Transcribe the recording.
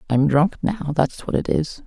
I'm drunk now. That's what it is.